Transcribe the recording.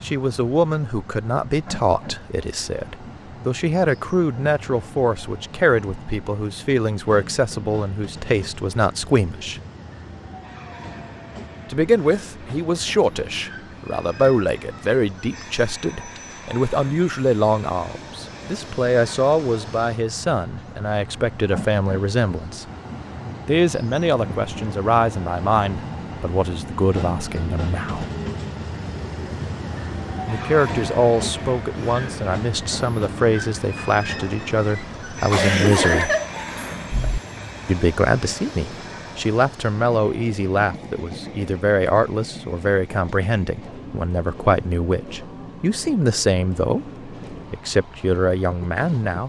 She was a woman who could not be taught, it is said, though she had a crude natural force which carried with people whose feelings were accessible and whose taste was not squeamish. To begin with, he was shortish, rather bow-legged, very deep-chested, and with unusually long arms. This play I saw was by his son, and I expected a family resemblance. These and many other questions arise in my mind, but what is the good of asking them now? The characters all spoke at once, and I missed some of the phrases they flashed at each other. I was in misery. You'd be glad to see me. She left her mellow, easy laugh that was either very artless or very comprehending. One never quite knew which. You seem the same, though. Except you're a young man now.